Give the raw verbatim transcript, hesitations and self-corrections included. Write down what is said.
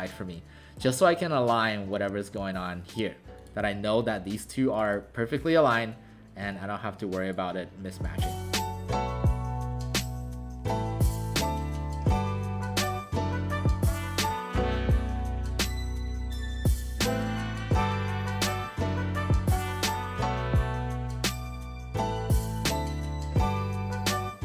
for me, just so I can align whatever's going on here, that I know that these two are perfectly aligned and I don't have to worry about it mismatching.